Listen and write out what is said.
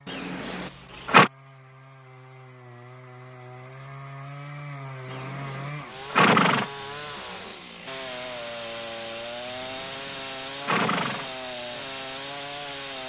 (no speech)